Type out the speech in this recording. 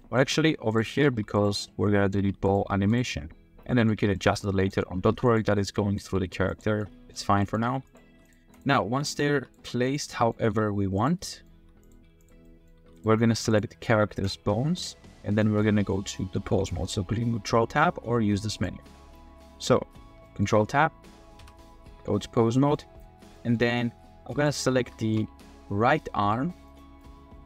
or actually over here, because we're gonna do the bow animation, and then we can adjust it later on. Don't worry, that is going through the character. It's fine for now. Now, once they're placed however we want, we're gonna select the character's bones, and then we're gonna go to the pose mode. So click Control Tab or use this menu. So Control Tab, go to pose mode, and then I'm gonna select the right arm